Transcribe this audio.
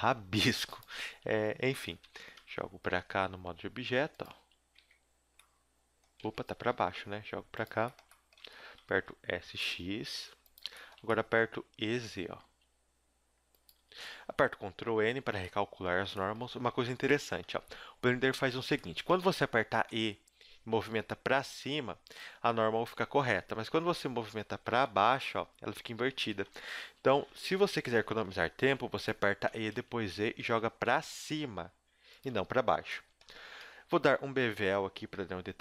rabisco. Enfim, jogo para cá no modo de objeto. Ó. Opa, tá para baixo, né? Jogo para cá. Aperto SX. Agora aperto EZ, ó. Aperto Ctrl N para recalcular as normas. Uma coisa interessante, ó. O Blender faz o seguinte: quando você apertar E e movimenta para cima, a normal fica correta, mas quando você movimenta para baixo, ó, ela fica invertida. Então, se você quiser economizar tempo, você aperta E, depois E e joga para cima e não para baixo. Vou dar um bevel aqui para dar um detalhe.